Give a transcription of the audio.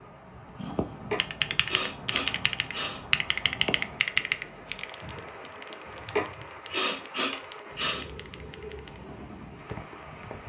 (no speech)